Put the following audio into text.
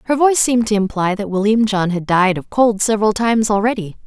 Her voice seemed to imply that William John had died of cold several times already.